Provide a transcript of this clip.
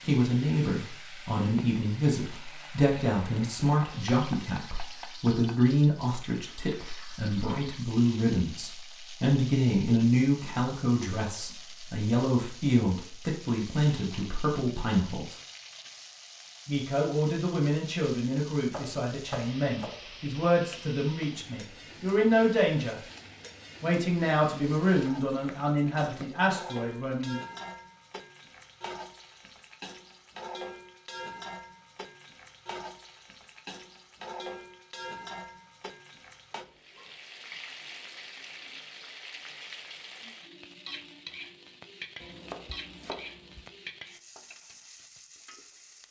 He was a neighbor on an evening visit, decked out in a smart jockey cap with a green ostrich tip and bright blue ribbons, and gay in a new calico dress, a yellow field thickly planted to purple pineapples. Miko ordered the women and children in a group beside the chained men. His words to them reached me. "You're in no danger. Waiting now to be marooned on an uninhabited asteroid roaming..."